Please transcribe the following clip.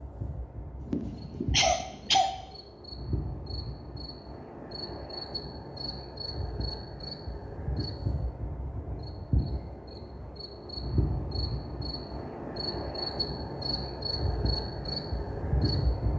(no speech)